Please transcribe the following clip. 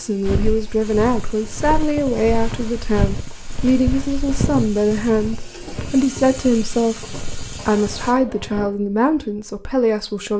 Soon when he was driven out, went sadly away out of the town, leading his little son by the hand. And he said to himself, "I must hide the child in the mountains, or Pelias will surely